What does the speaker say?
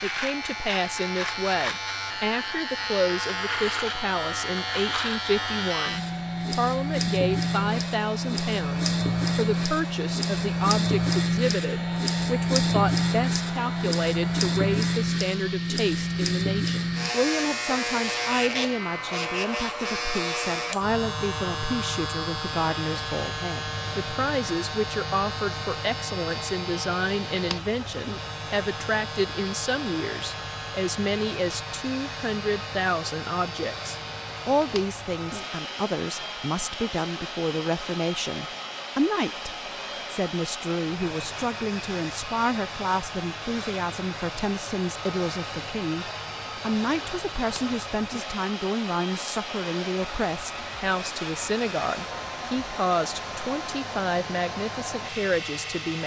It came to pass in this way. After the close of the Crystal Palace in 1851, Parliament gave £5,000 for the purchase of the objects exhibited, which were thought best calculated to raise the standard of taste in the nation. William had sometimes idly imagined the impact of a pea sent violently from a pea-shooter with the gardener's bald head. The prizes which are offered for excellence in design and invention have attracted in some years as many as 200,000 objects. All these things and others must be done before the Reformation. "A knight," said Miss Drew, who was struggling to inspire her class with enthusiasm for Tennyson's Idylls of the King, "a knight was a person who spent his time going round succouring the oppressed." House to the synagogue, he caused 25 magnificent carriages to be made.